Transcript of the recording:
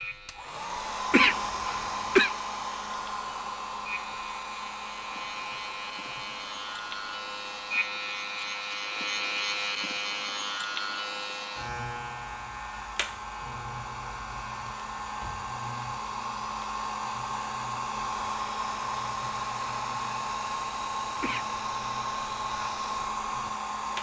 (no speech)